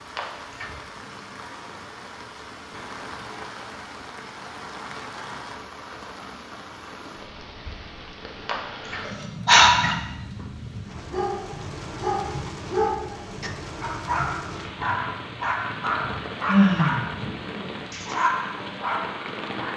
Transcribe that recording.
(no speech)